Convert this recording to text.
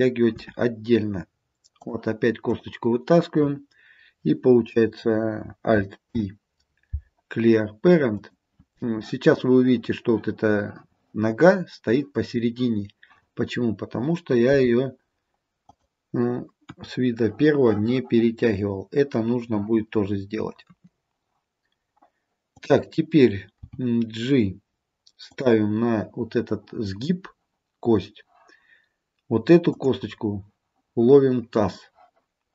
вытягивать отдельно. Вот опять косточку вытаскиваем. И получается Alt-I Clear Parent. Сейчас вы увидите, что вот эта нога стоит посередине. Почему? Потому что я ее с вида первого не перетягивал. Это нужно будет тоже сделать. Так, теперь G ставим на вот этот сгиб, кость. Вот эту косточку ловим таз.